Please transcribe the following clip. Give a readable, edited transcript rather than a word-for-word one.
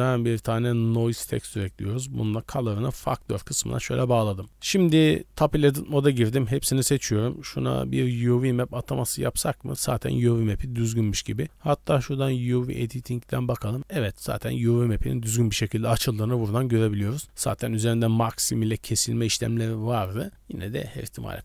Hemen bir tane noise texture ekliyoruz. Bununla color'ını faktör kısmına şöyle bağladım. Şimdi Tuple Edit moda girdim. Hepsini seçiyorum. Şuna bir UV map ataması yapsak mı? Zaten UV map'i düzgünmüş gibi. Hatta şuradan UV editing'den bakalım. Evet, zaten UV map'in düzgün bir şekilde açıldığını buradan görebiliyoruz. Zaten üzerinde maksim ile kesilme işlemleri vardı. Yine de her ihtimale